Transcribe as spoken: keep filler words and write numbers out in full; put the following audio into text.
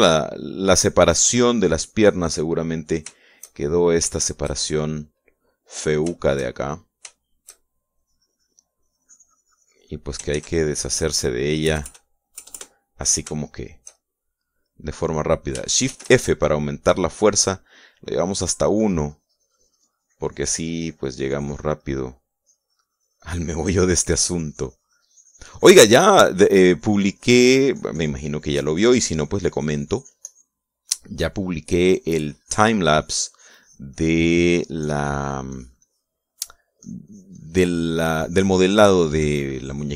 la, la separación de las piernas, seguramente quedó esta separación feuca de acá. Y pues que hay que deshacerse de ella, así como que de forma rápida. Shift F para aumentar la fuerza, lo llevamos hasta uno, porque así pues llegamos rápido al meollo de este asunto. Oiga, ya eh, publiqué, me imagino que ya lo vio, y si no pues le comento. Ya publiqué el timelapse de la, de la, del modelado de la muñeca.